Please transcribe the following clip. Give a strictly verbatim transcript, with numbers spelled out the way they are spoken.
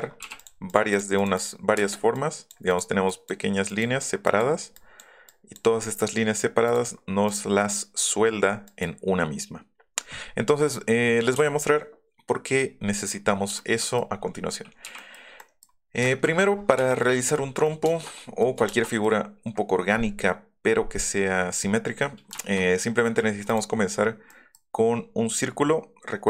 varias de unas varias formas. Digamos, tenemos pequeñas líneas separadas y todas estas líneas separadas nos las suelda en una misma. Entonces eh, les voy a mostrar por qué necesitamos eso a continuación. Eh, primero, para realizar un trompo o cualquier figura un poco orgánica pero que sea simétrica, eh, simplemente necesitamos comenzar con un círculo. Recuerden